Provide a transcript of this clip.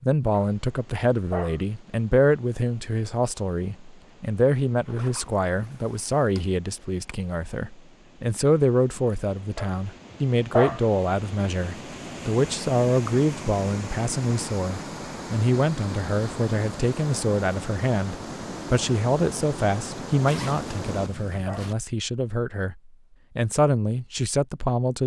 Then Balin took up the head of the lady, and bare it with him to his hostelry, and there he met with his squire, that was sorry he had displeased King Arthur. And so they rode forth out of the town. He made great dole out of measure, the which sorrow grieved Balin passingly sore. And he went unto her for to have taken the sword out of her hand, but she held it so fast he might not take it out of her hand unless he should have hurt her. And suddenly she set the pommel to